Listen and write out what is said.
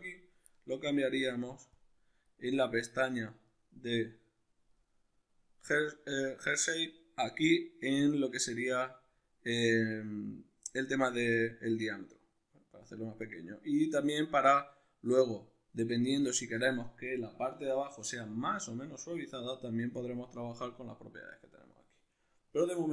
Aquí lo cambiaríamos en la pestaña de Hersey, aquí en lo que sería el tema del diámetro, para hacerlo más pequeño. Y también para luego, dependiendo si queremos que la parte de abajo sea más o menos suavizada, también podremos trabajar con las propiedades que tenemos aquí. Pero de momento